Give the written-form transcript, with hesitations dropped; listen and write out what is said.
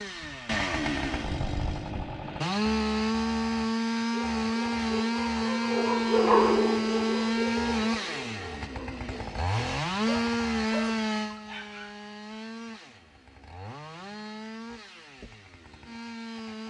(no speech)